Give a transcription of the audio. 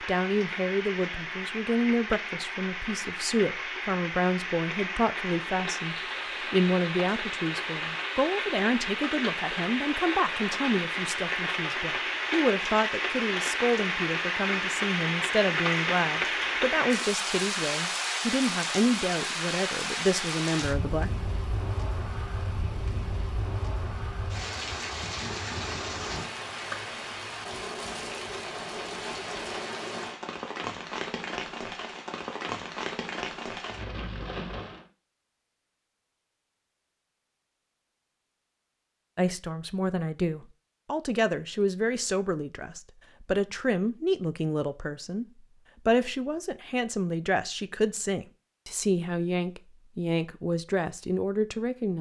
Downy and Hairy the Woodpeckers were getting their breakfast from a piece of suet Farmer Brown's boy had thoughtfully fastened in one of the apple trees for them. "Go over there and take a good look at him, then come back and tell me if you still think he is black." You would have thought that Kitty was scolding Peter for coming to see him instead of being glad, but that was just Kitty's way. He didn't have any doubt whatever that this was a member of the Black. Ice storms more than I do. Altogether, she was very soberly dressed, but a trim, neat-looking little person. But if she wasn't handsomely dressed, she could sing. To see how Yank was dressed in order to recognize